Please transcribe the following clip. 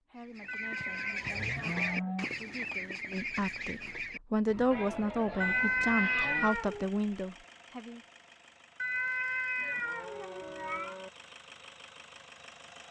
Her imagination was ridiculously active. When the door was not open, it jumped out of the window.